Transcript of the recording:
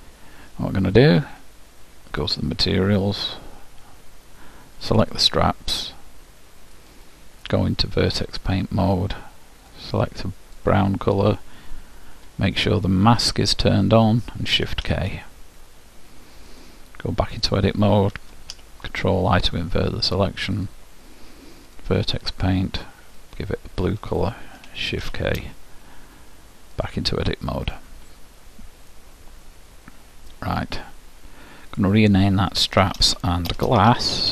What we're going to do, go to the materials, select the straps, go into vertex paint mode, select a brown colour, make sure the mask is turned on and Shift K. Go back into edit mode, Control I to invert the selection, vertex paint, give it a blue colour, Shift K, back into edit mode. Right, I'm going to rename that straps and glass.